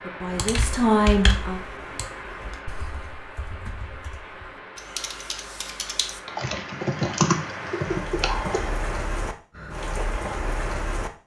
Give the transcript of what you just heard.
But by this time,